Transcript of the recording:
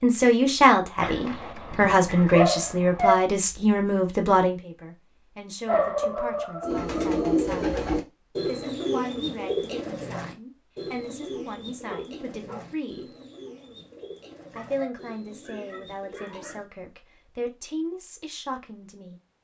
"And so you shall, Tabby," her husband graciously replied, as he removed the blotting paper and showed the two parchments lying side by side. "This is the one he read but didn't sign, and this is the one he signed but didn't read." I feel inclined to say with Alexander Selkirk, "Their tameness is shocking to me."